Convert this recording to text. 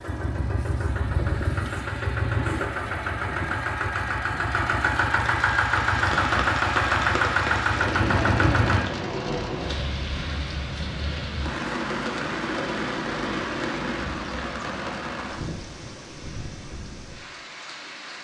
(no speech)